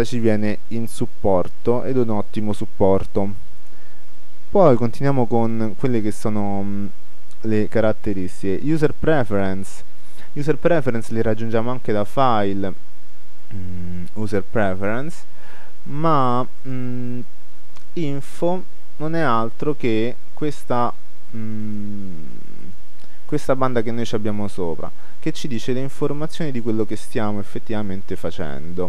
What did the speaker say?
ci viene in supporto ed un ottimo supporto. Poi continuiamo con quelle che sono le caratteristiche. User preference le raggiungiamo anche da file user preference, ma info non è altro che questa banda che noi abbiamo sopra, che ci dice le informazioni di quello che stiamo effettivamente facendo.